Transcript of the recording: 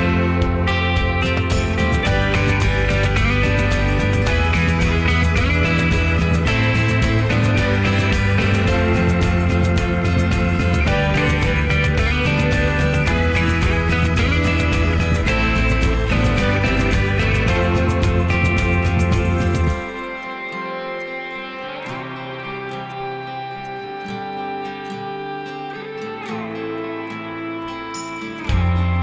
(no speech)